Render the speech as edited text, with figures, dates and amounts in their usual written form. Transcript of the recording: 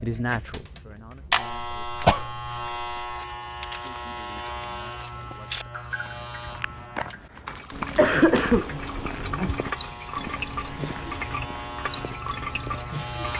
It is natural for an honest man.